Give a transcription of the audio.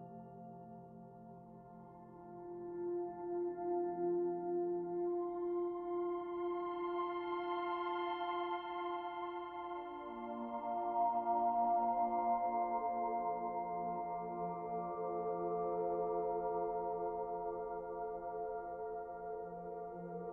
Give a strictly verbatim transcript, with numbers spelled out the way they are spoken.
(no speech)